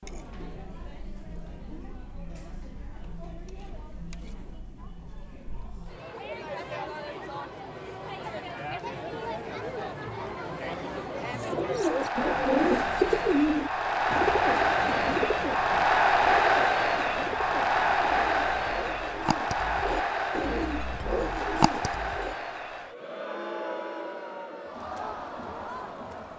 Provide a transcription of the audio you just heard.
(no speech)